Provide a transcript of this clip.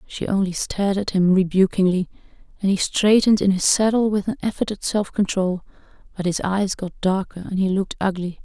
She only stared at him rebukingly, and he straightened in his saddle with an effort at self-control, but his eyes got darker and he looked ugly.